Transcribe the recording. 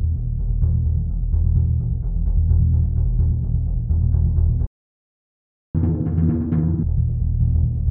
(no speech)